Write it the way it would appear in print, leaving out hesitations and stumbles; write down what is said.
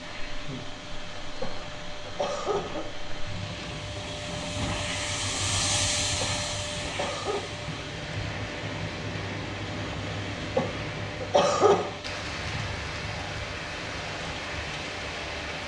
(no speech)